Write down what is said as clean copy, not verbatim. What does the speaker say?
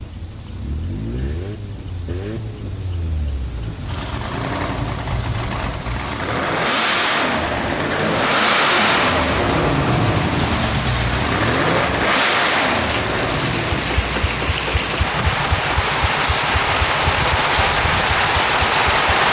(no speech)